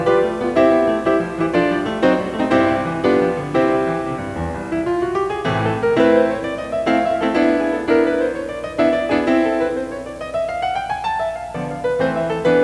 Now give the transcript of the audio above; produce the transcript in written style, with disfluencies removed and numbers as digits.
(no speech)